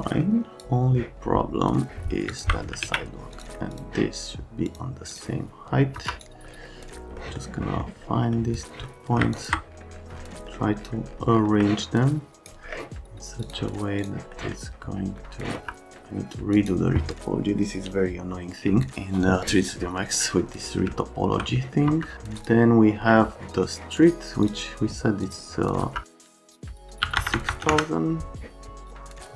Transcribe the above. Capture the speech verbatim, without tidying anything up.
fine. Only problem is that the sidewalk and this should be on the same height. I'm just gonna find these two points, try to arrange them in such a way that it's going to, I need to redo the retopology. This is a very annoying thing in uh, three D Studio Max with this retopology thing. Then we have the street, which we said it's uh, six thousand.